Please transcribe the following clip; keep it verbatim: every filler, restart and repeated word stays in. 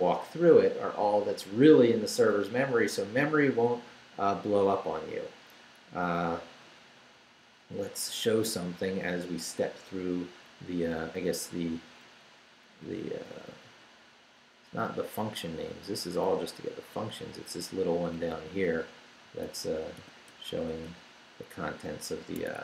walk through it are all that's really in the server's memory, so memory won't uh, blow up on you. Uh, let's show something as we step through the, uh, I guess the, the, uh, not the function names. This is all just to get the functions. It's this little one down here that's uh, showing the contents of the, uh,